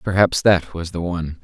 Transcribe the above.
Perhaps that was the one.